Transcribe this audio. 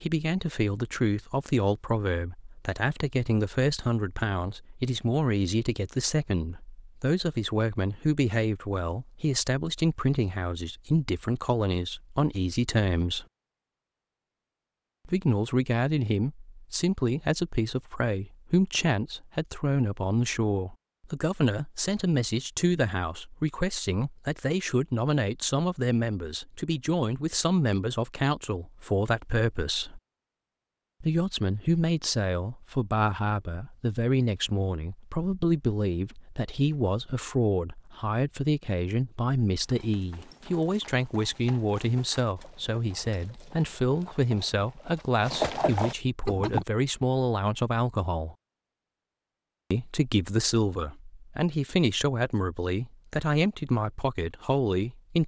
he began to feel the truth of the old proverb, that after getting the first £100, it is more easy to get the second. Those of his workmen who behaved well, he established in printing houses in different colonies, on easy terms. Vignals regarded him simply as a piece of prey, whom chance had thrown upon the shore. The governor sent a message to the House requesting that they should nominate some of their members to be joined with some members of council for that purpose. The yachtsman who made sail for Bar Harbour the very next morning probably believed that he was a fraud hired for the occasion by Mr. E. He always drank whiskey and water himself, so he said, and filled for himself a glass in which he poured a very small allowance of alcohol to give the silver, and he finished so admirably that I emptied my pocket wholly in